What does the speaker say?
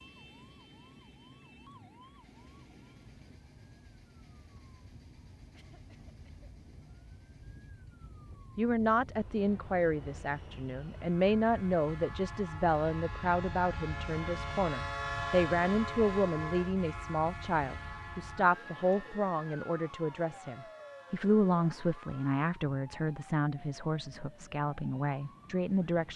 You were not at the inquiry this afternoon, and may not know that just as Bella and the crowd about him turned his corner, they ran into a woman leading a small child, who stopped the whole throng in order to address him. He flew along swiftly, and I afterwards heard the sound of his horse's hoofs galloping away, straight in the direction